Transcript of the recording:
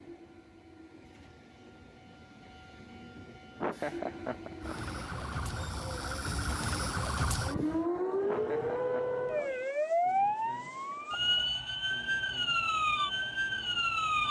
(no speech)